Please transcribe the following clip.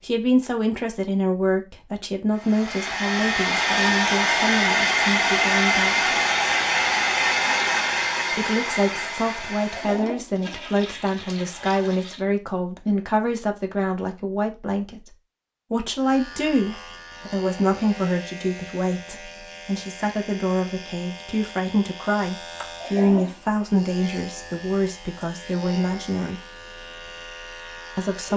She had been so interested in her work that she had not noticed how late it was getting until sunlight seemed to be going back. It looks like soft white feathers, and it floats down from the sky when it's very cold and covers up the ground like a white blanket. What shall I do? There was nothing for her to do but wait, and she sat at the door of the cave, too frightened to cry, fearing 1,000 dangers, the worst because they were imaginary. As of